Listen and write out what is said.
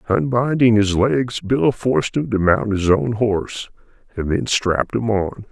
Unbinding his legs, Bill forced him to mount his own horse, and then strapped him on.